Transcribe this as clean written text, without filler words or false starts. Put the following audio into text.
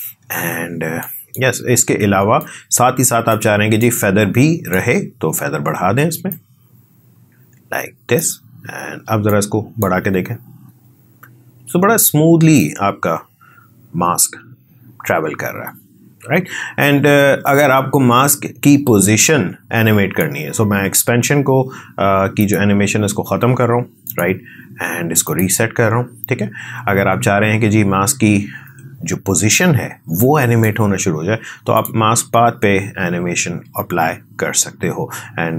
And yes, इसके अलावा साथ ही साथ आप चाह रहे हैं कि जी फेदर भी रहे तो फेदर बढ़ा दें इसमें लाइक दिस। एंड अब ज़रा इसको बढ़ा के देखें। सो बड़ा स्मूथली आपका मास्क ट्रैवल कर रहा है, राइट। एंड अगर आपको मास्क की पोजीशन एनिमेट करनी है, सो मैं एक्सपेंशन को की जो एनिमेशन इसको ख़त्म कर रहा हूँ, राइट, एंड इसको रीसेट कर रहा हूँ, ठीक है। अगर आप चाह रहे हैं कि जी मास्क की जो पोजीशन है वो एनिमेट होना शुरू हो जाए तो आप मास्क पाथ पे एनिमेशन अप्लाई कर सकते हो। एंड